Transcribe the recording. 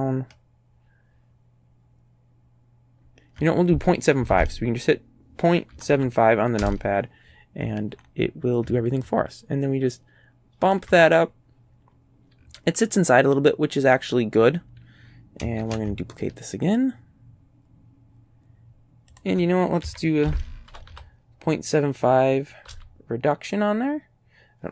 You know, we'll do 0.75. So we can just hit 0.75 on the numpad and it will do everything for us. And then we just bump that up. It sits inside a little bit, which is actually good. And we're going to duplicate this again. And you know what? Let's do a 0.75 reduction on there.